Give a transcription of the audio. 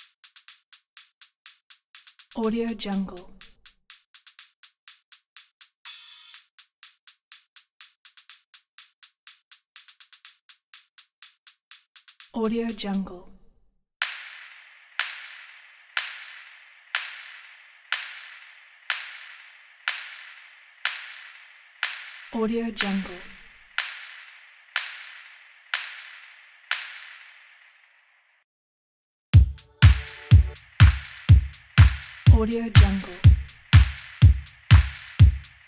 Audio Jungle. Audio Jungle. Audio Jungle. Audio Jungle.